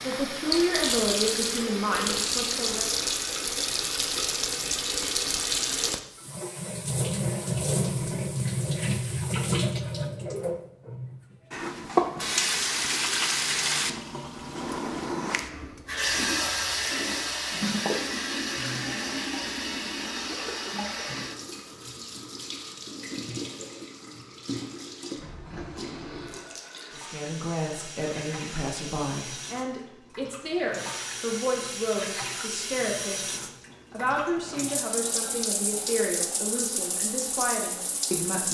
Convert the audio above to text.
The peculiar ability of the human mind whatsoever. And glance at any passerby. And it's there. Her voice rose hysterically. About her seemed to hover something of the ethereal, elusive, and disquieting.